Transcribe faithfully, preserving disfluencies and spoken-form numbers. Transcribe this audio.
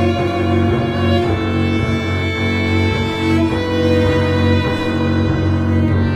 (no speech)